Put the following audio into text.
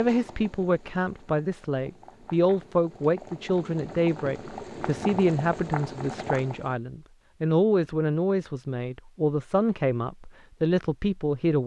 Whenever his people were camped by this lake, the old folk waked the children at daybreak to see the inhabitants of this strange island, and always when a noise was made, or the sun came up, the little people hid away